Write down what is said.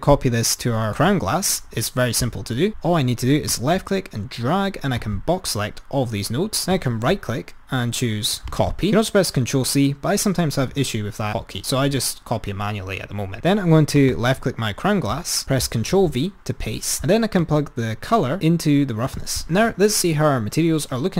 copy this to our crown glass, it's very simple to do. All I need to do is left click and drag, and I can box select all of these nodes. Then I can right click and choose copy. You can also press Ctrl C, but I sometimes have issue with that hotkey, so I just copy it manually at the moment. Then I'm going to left click my crown glass, press Ctrl V to paste, and then I can plug the color into the roughness. Now let's see how our materials are looking